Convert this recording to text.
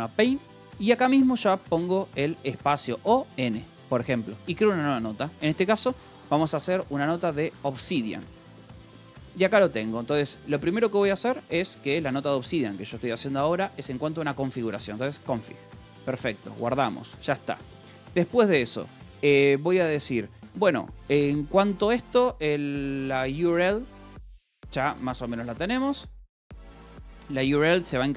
Paint y acá mismo ya pongo el espacio o N, por ejemplo, y creo una nueva nota. En este caso vamos a hacer una nota de Obsidian. Y acá lo tengo. Entonces lo primero que voy a hacer es que la nota de Obsidian que yo estoy haciendo ahora es en cuanto a una configuración. Entonces config. Perfecto, guardamos, ya está. Después de eso voy a decir, bueno, en cuanto a esto, la URL ya más o menos la tenemos. La URL se va a